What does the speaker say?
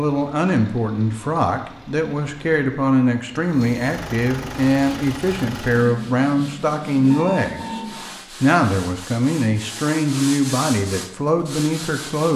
little unimportant frock that was carried upon an extremely active and efficient pair of brown stocking legs. Now there was coming a strange new body that flowed beneath her clothes.